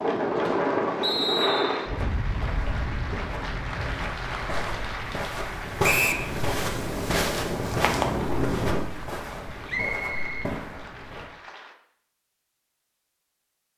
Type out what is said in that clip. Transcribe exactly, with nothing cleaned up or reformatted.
(no speech)